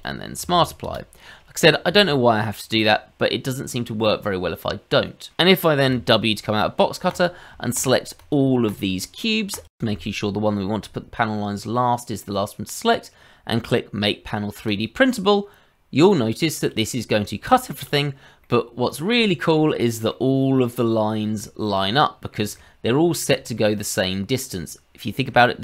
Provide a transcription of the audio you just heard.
and then Smartply. Like I said, I don't know why I have to do that, but it doesn't seem to work very well if I don't. And if I then W to come out of Box Cutter and select all of these cubes, making sure the one that we want to put the panel lines last is the last one to select, and click Make Panel 3D Printable, you'll notice that this is going to cut everything, but what's really cool is that all of the lines line up because they're all set to go the same distance. If you think about it,